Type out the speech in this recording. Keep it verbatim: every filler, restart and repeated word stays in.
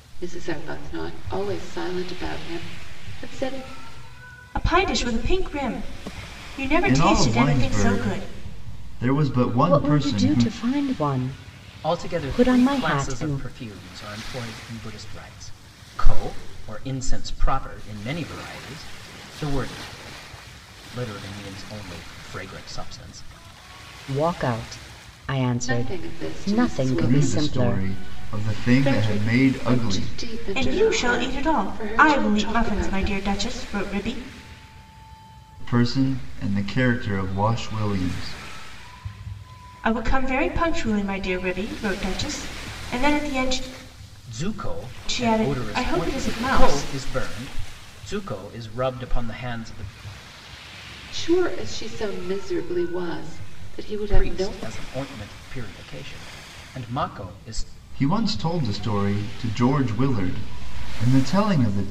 Missus Arbuthnot, always silent about him, had said, "A pie dish with a pink rim. You never In tasted anything so good." There was but one what person What would you do who... to find one? Altogether, Put three on my classes hat of and... perfumes are employed in Buddhist rites. Ko, or incense proper in many varieties. The word literally means only fragrant substance. Walk out, I answered. Nothing, Nothing could be simpler. Story of the thing that had made ugly. And you shall eat it all. I will eat muffins, my dear Duchess, wrote Ribby. Person and the character of Wash Williams. I will come very punctually, my dear Ribby, wrote Duchess. And then at the end, Zuko, she added, I hope it isn't mouse. Ko is burned. Zuko is rubbed upon the hands of the... Sure as she so miserably was, that he would have no... as an ointment of purification. And Mako is... He once told the story to George Willard, and the telling of the